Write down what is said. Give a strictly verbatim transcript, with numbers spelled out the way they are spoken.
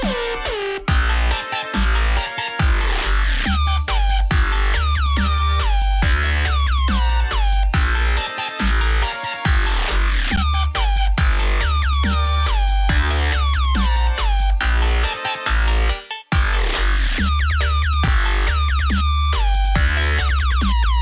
(no speech)